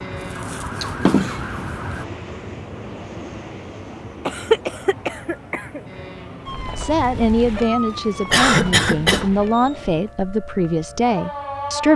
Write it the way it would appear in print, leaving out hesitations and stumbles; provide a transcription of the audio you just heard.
Set any advantage his opponent had gained from the lawn fate of the previous day.